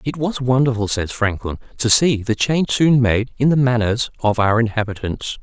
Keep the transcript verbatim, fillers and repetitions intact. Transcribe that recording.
It was wonderful, says Franklin, to see the change soon made in the manners of our inhabitants.